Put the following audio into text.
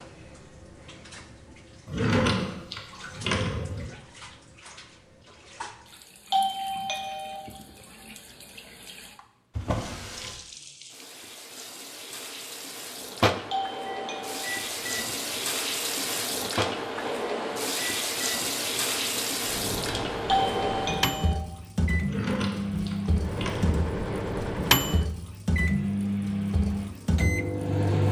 (no speech)